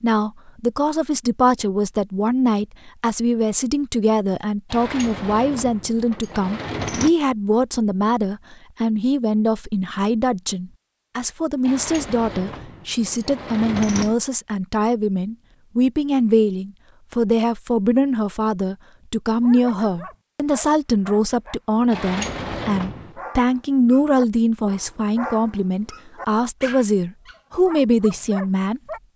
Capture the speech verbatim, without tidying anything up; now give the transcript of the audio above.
Now, the cause of his departure was that one night, as we were sitting together and talking of wives and children to come, we had words on the matter, and he went off in high dudgeon. As for the minister's daughter, she sitteth among her nurses and tirewomen, weeping and wailing, for they have forbidden her father to come near her. Then the Sultan rose up to honor them, and, thanking Nur al Din for his fine compliment, asked the Wazir, "Who may be this young man?"